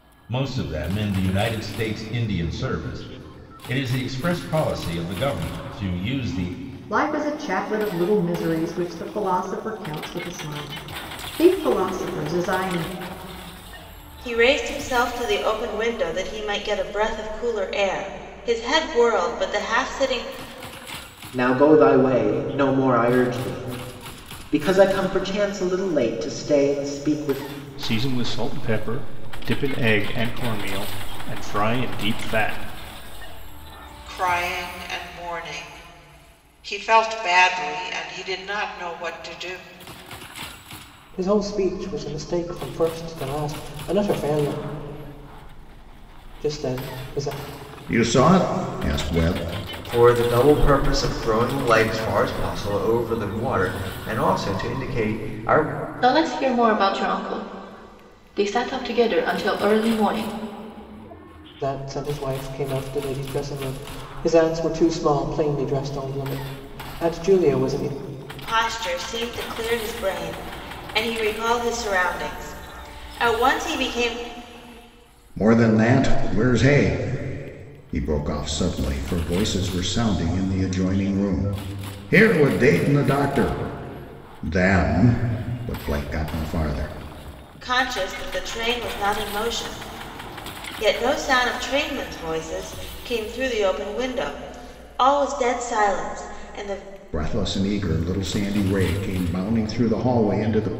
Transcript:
most of them in the United States Indian Service. It is the express policy of the government to use the life as a chaplet of little miseries which the philosopher counts with a smile. These philosophers, as I know. He raised himself to the open window that he might get a breath of cooler air. His head whirled, but the half-sitting... Now go thy way, no more I urge thee, because I come perchance a little late to stay and speak with... Season with salt and pepper, dip in egg and cornmeal, and fry in deep fat. Crying and mourning. He felt badly, and he did not know what to do. His whole speech was a mistake from first to last, an utter failure. Just then, was that... You saw it? Asked Webb. For the double purpose of throwing the light as far as possible over the water, and also to indicate our... Now let's hear more about your uncle. They sat up together until early morning. Nance and his wife came out of the lady's dressing room. His aunts were two small, plainly dressed old women. Aunt Julia was an... Posture seemed to clear his brain, and he recalled his surroundings. At once he became... More than that, where's Hay? He broke off suddenly, for voices were sounding in the adjoining room. Here with Dave and the doctor. Then, but Blake got no farther. Conscious that the train was not in motion. Yet no sound of trainmen's voices came through the open window. All was dead silence, and the breathless and eager little Sandy Ray came bounding through the hallway into the...